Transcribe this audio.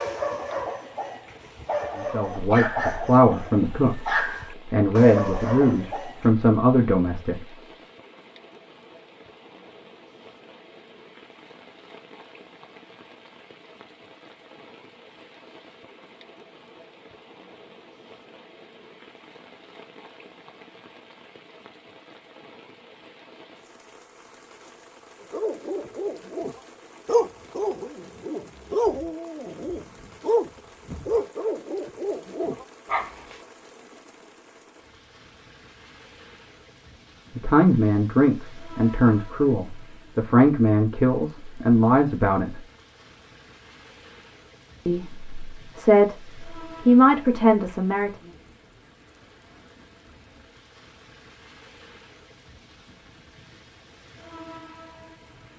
Spelled white with flour from the cook, and red with rouge from some other domestic. The kind man drinks and turns cruel. The frank man kills and lies about it. He said he might pretend a Samaritan.